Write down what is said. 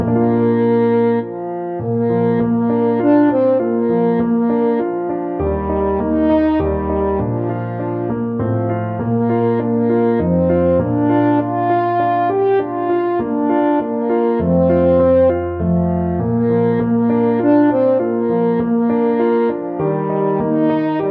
(no speech)